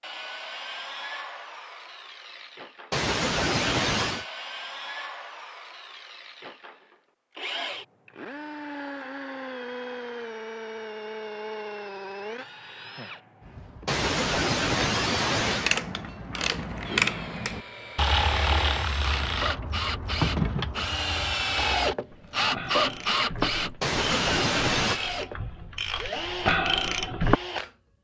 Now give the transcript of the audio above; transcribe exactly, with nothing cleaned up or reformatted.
(no speech)